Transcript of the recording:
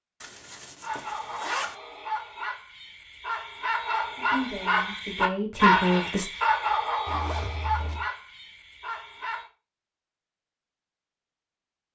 I'm going today to have this.